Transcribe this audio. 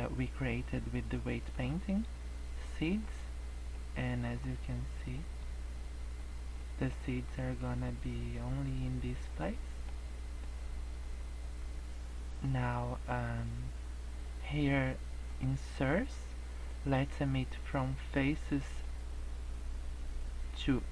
we created with the weight painting seeds, and as you can see, the seeds are gonna be only in this place. Now here in source, let's emit from faces to